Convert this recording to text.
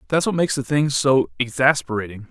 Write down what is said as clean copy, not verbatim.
That's what makes the thing so exasperating.